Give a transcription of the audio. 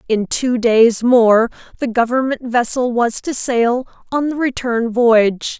In 2 days more, the government vessel was to sail on the return voyage.